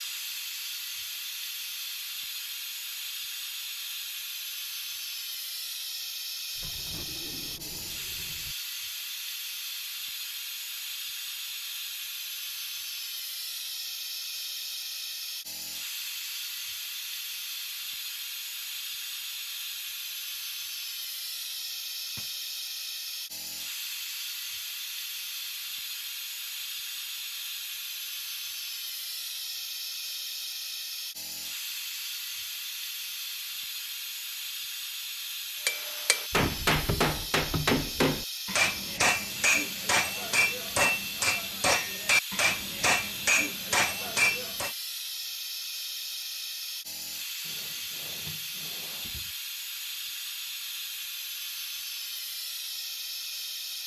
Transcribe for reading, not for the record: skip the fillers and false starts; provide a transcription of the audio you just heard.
(no speech)